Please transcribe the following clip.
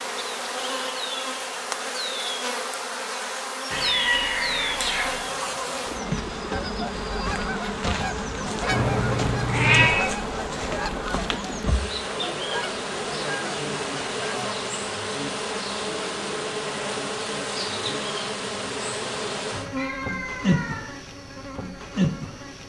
(no speech)